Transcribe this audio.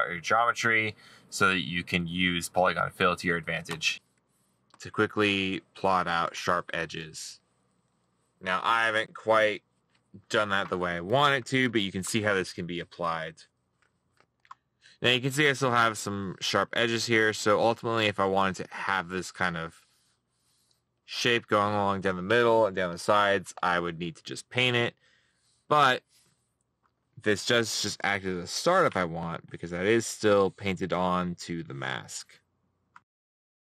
your geometry so that you can use polygon fill to your advantage. To quickly plot out sharp edges. Now, I haven't quite done that the way I want it to, but you can see how this can be applied. Now, you can see I still have some sharp edges here, so ultimately, if I wanted to have this kind of shape going along down the middle and down the sides, I would need to just paint it. But this does just act as a start if I want, because that is still painted on to the mask.